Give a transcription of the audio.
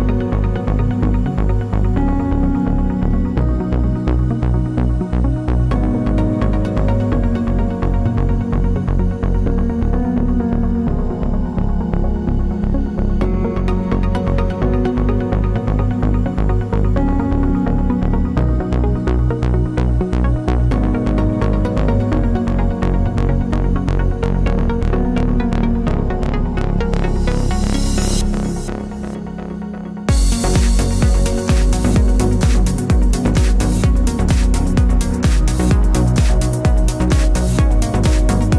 (no speech)